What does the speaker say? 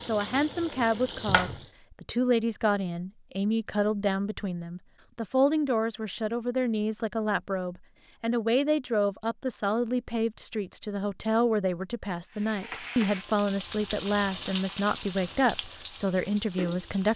So a hansom cab was called. The two ladies got in, Amy cuddled down between them. The folding doors were shut over their knees like a lap-robe, and away they drove up the solidly paved streets to the hotel where they were to pass the night. He had fallen asleep at last and must not be waked up, so their interview was conducted